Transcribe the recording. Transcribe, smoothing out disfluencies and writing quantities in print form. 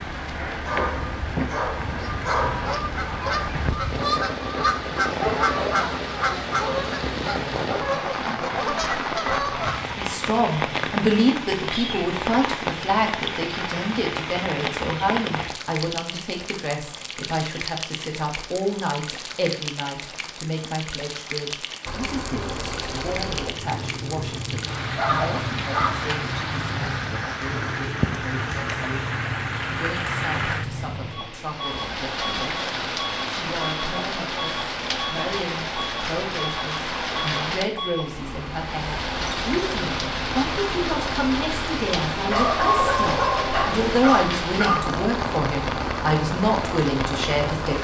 Strong, and believed that the people would fight for the flag that they pretended to venerate so highly. I would undertake the dress if I should have to sit up all night, every night, to make my pledge good. Mrs. Gibbs was warmly attached to Washington, and I often heard her say that she was thankful that all the brave soldiers had saved her. Going south to suffer from trouble and deprivation, she wore a pearl necklace, pearl earrings, pearl bracelets, and red roses in her hair. Ruthie, what if he not come yesterday as I requested? And although I was willing to work for him, I was not willing to share his